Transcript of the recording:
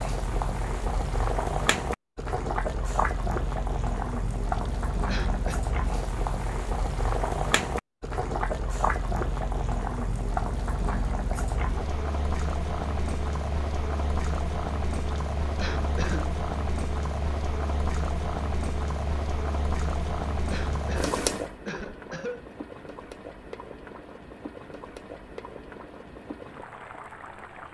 (no speech)